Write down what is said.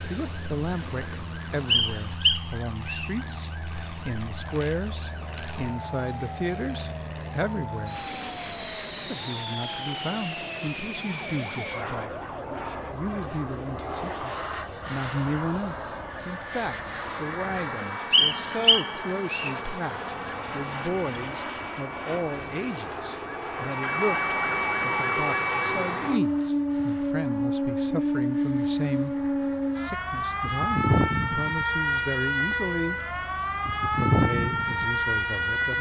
He lit the lamp wick everywhere, along the streets, in the squares, inside the theaters, everywhere. But he was not to be found. In case you do get his bite, you will be the one to suffer, not anyone else. In fact, the wagon was so closely packed with boys of all ages that it looked like a box of sardines. My friend must be suffering from the same sickness that I am. He promises very easily, but they as easily forget that